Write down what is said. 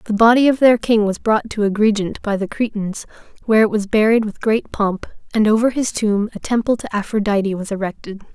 The body of their king was brought to Agrigent by the Cretans, where it was buried with great pomp, and over his tomb a temple to Aphrodite was erected.